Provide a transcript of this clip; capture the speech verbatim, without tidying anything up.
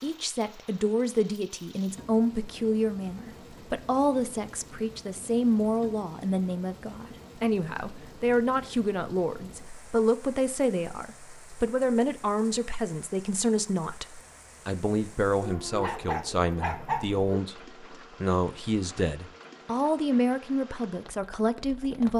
Each sect adores the deity in its own peculiar manner, but all the sects preach the same moral law in the name of God. Anyhow, they are not Huguenot lords, but look what they say they are. But whether men-at-arms or peasants, they concern us not. I believe Beryl himself killed Simon, the old... No, he is dead. All the American republics are collectively involved